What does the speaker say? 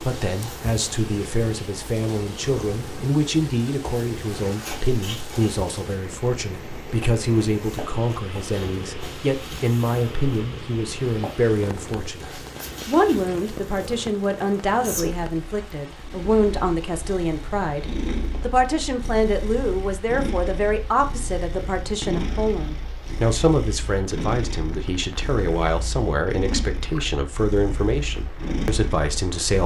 but then, as to the affairs of his family and children, in which indeed, according to his own opinion, he was also very fortunate, because he was able to conquer his enemies, yet, in my opinion, he was herein very unfortunate. One wound the partition would undoubtedly have inflicted, a wound on the Castilian pride. The partition planned at Loo was therefore the very opposite of the partition of Poland. Now some of his friends advised him that he should tarry a while somewhere in expectation of further information. Others advised him to sail